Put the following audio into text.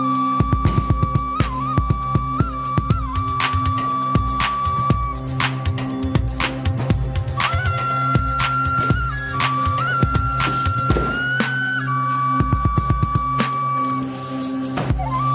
(no speech)